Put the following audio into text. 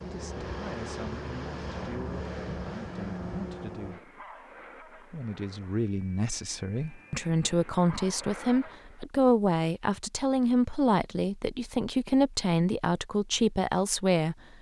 This tiresome enough to do what I don't want to do. When it is really necessary. Enter into a contest with him, but go away after telling him politely that you think you can obtain the article cheaper elsewhere,